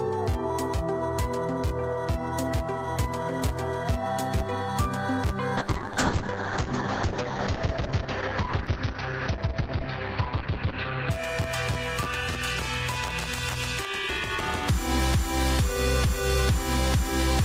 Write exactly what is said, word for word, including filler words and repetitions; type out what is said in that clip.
(no speech)